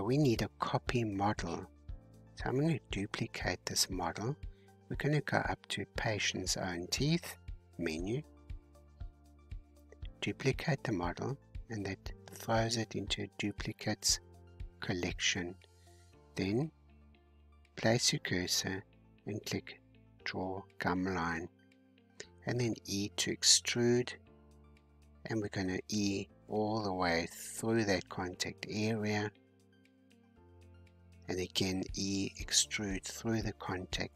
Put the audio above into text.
We need a copy model. So I'm going to duplicate this model. We're going to go up to Patient's Own Teeth menu, duplicate the model, and that throws it into a duplicates collection. Then place your cursor and click Draw Gum Line, and then E to extrude, and we're going to E all the way through that contact area, and again E extrude through the contact